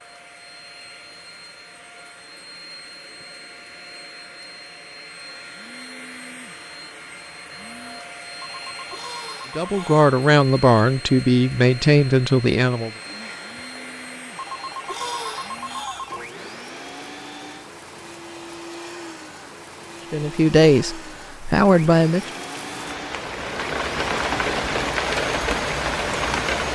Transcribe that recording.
Double guard around the barn to be maintained until the animal. In a few days, powered by a mixture.